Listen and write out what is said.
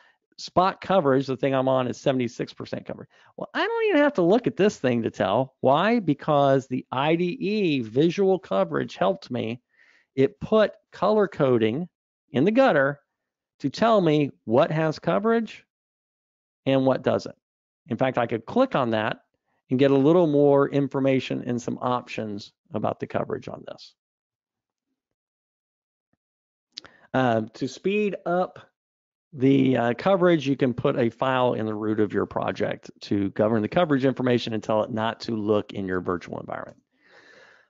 Spot coverage, the thing I'm on, is 76% coverage. Well, I don't even have to look at this thing to tell. Why? Because the IDE visual coverage helped me. It put color coding in the gutter to tell me what has coverage and what doesn't. In fact, I could click on that and get a little more information and some options about the coverage on this. To speed up the coverage, you can put a file in the root of your project to govern the coverage information and tell it not to look in your virtual environment.